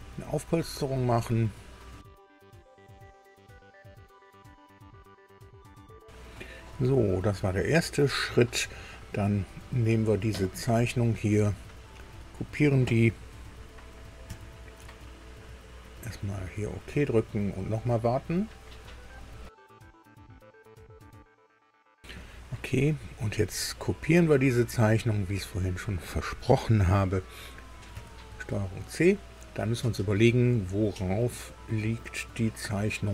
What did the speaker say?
eine Aufpolsterung machen. So, das war der erste Schritt. Dann nehmen wir diese Zeichnung hier, kopieren die. Erstmal hier OK drücken und nochmal warten. Okay, und jetzt kopieren wir diese Zeichnung, wie ich es vorhin schon versprochen habe. STRG C. Dann müssen wir uns überlegen, worauf liegt die Zeichnung